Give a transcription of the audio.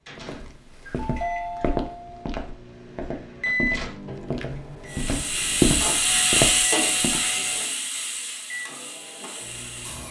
(no speech)